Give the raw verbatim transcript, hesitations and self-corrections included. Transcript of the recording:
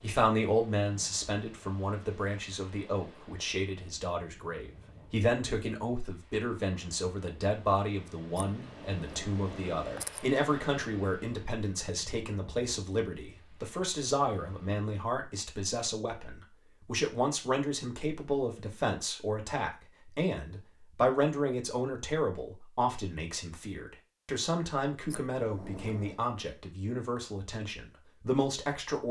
He found the old man suspended from one of the branches of the oak which shaded his daughter's grave. He then took an oath of bitter vengeance over the dead body of the one and the tomb of the other. In every country where independence has taken the place of liberty, the first desire of a manly heart is to possess a weapon, which at once renders him capable of defense or attack, and, by rendering its owner terrible, often makes him feared. After some time, Cucumetto became the object of universal attention, the most extraordinary